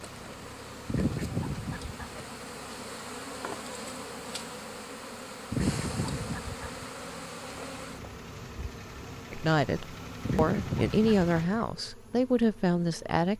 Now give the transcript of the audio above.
Ignited. Or in any other house, they would have found this attic